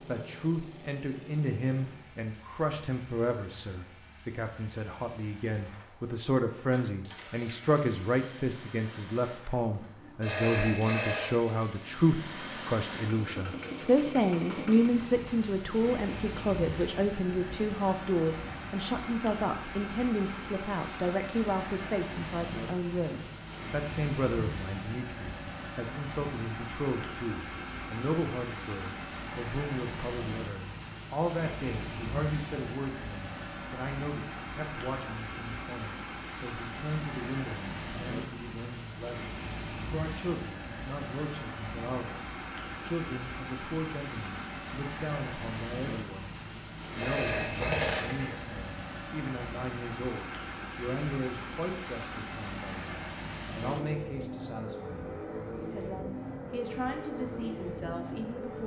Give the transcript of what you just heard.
That truth entered into him and crushed him forever, sir," the captain said hotly again, with a sort of frenzy, and he struck his right fist against his left palm, as though he wanted to show how the truth crushed Ilusha. So saying, Newman slipped into a tall, empty closet which opened with 2 half doors, and shut himself up, intending to slip out directly Ralph was safe inside his own room. That same brother of mine, Dmitri, has insulted his betrothed too, a noble-hearted girl, of whom you have probably heard. All that day he hardly said a word to me, but I noticed he kept watching me from the corner, till he turned to the window and pretended to be learning his Latin. "To our children, not your children, but ours, children of the poor gentleman, looked down upon by everyone. No, me, sir, even at 9 years old. Your anger is quite just this time, Darya, and I'll make haste to satisfy you," said Ralph. He is trying to deceive himself even before